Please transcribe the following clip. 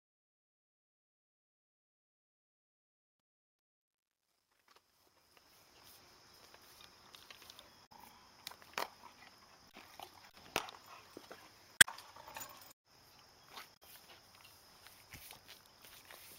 (no speech)